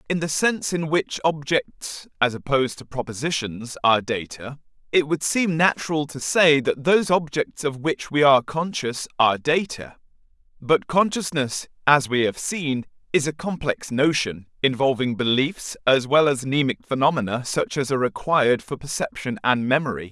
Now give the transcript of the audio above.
In the sense in which objects, as opposed to propositions, are data, it would seem natural to say that those objects of which we are conscious are data. But consciousness, as we have seen, is a complex notion involving beliefs as well as mnemic phenomena such as are required for perception and memory.